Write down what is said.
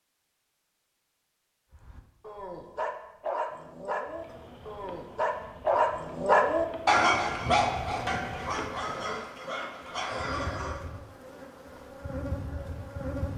(no speech)